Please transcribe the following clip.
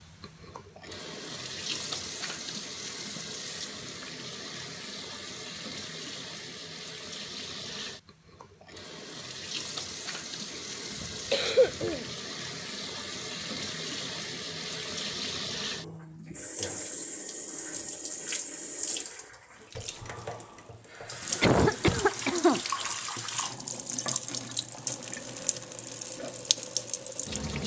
(no speech)